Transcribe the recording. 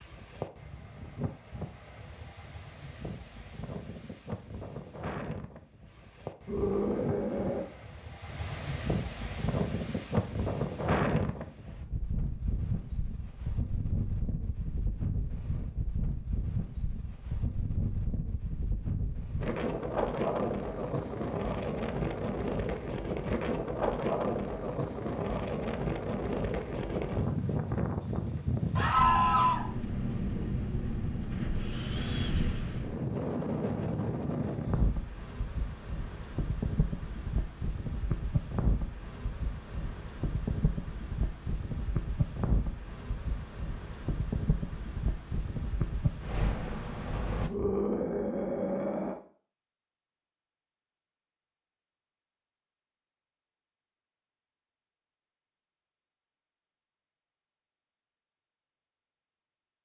(no speech)